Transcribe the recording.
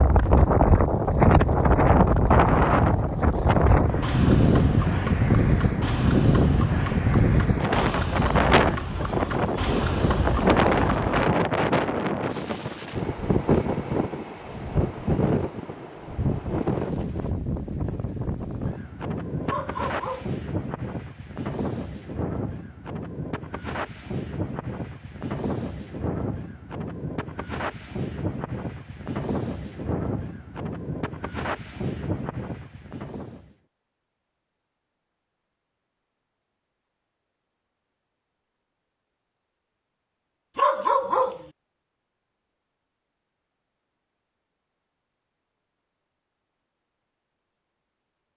(no speech)